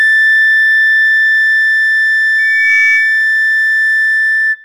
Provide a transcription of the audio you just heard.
(no speech)